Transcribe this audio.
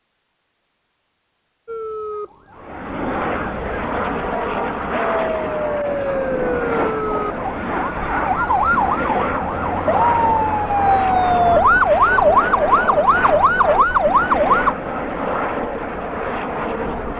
(no speech)